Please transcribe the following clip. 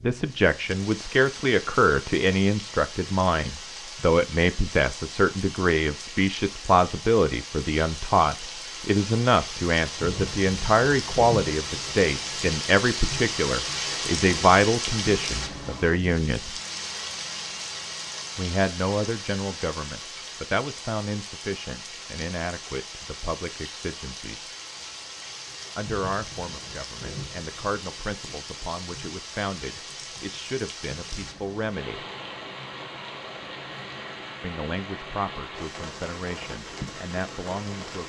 This objection would scarcely occur to any instructed mind, though it may possess a certain degree of specious plausibility for the untaught. It is enough to answer that the entire equality of the states in every particular is a vital condition of their union. We had no other general government, but that was found insufficient and inadequate to the public exigencies. Under our form of government and the cardinal principles upon which it was founded, it should have been a peaceful remedy. Being a language proper to a confederation, and that belonging to a